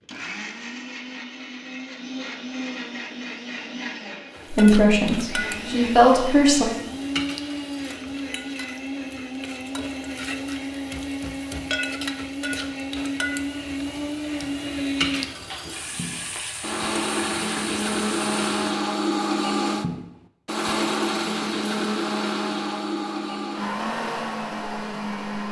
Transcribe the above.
Impressions. She felt herself.